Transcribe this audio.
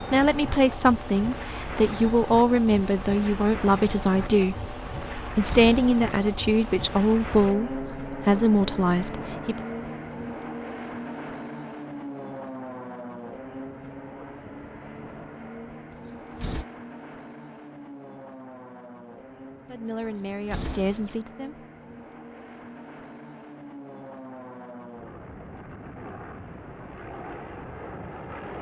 Now let me play something that you will all remember, though you won't love it as I do." And standing in the attitude which old Ball has immortalized, he led Miller and Mary upstairs and seated them.